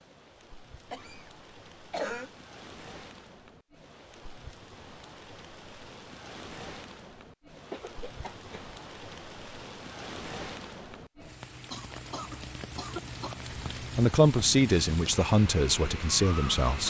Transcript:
and the clump of cedars in which the hunters were to conceal themselves.